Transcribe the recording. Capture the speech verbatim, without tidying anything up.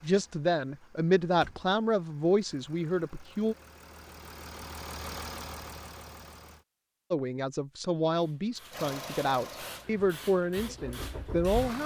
Just then, amid that clamor of voices, we heard a peculiar as of some wild beast trying to get out. Wavered for an instant, then all